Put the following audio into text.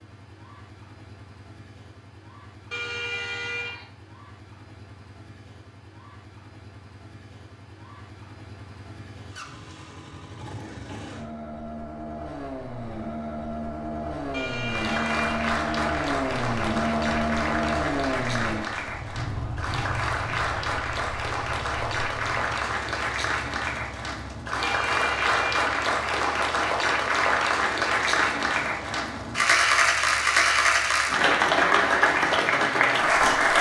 (no speech)